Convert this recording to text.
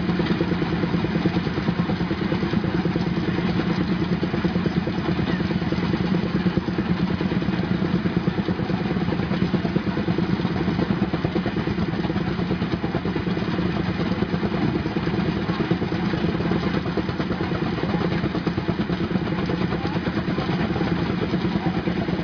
(no speech)